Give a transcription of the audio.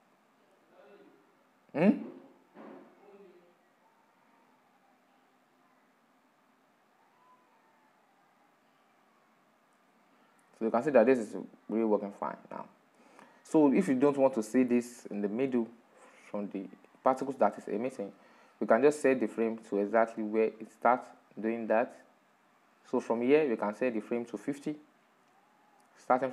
So you can see that this is really working fine now. So if you don't want to see this in the middle from the particles that is emitting, we can just set the frame to exactly where it starts doing that. So from here, we can set the frame to 50, starting